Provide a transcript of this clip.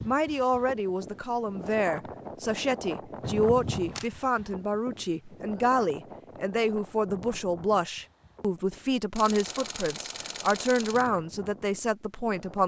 Mighty already was the column there, Sacchetti, Giuochi, Biffant and Barucci, and Galli, and they who for the bushel blush, moved with feet upon his footprints, are turned round so that they set the point upon